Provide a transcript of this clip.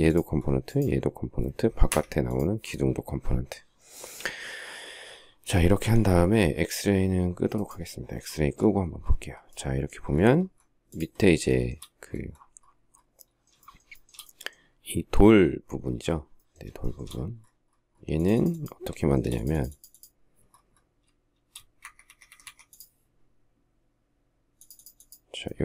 얘도 컴포넌트, 바깥에 나오는 기둥도 컴포넌트. 자, 이렇게 한 다음에 엑스레이는 끄도록 하겠습니다. 엑스레이 끄고 한번 볼게요. 자, 이렇게 보면 밑에 이제 이 돌 부분이죠. 네, 돌 부분. 얘는 어떻게 만드냐면 자,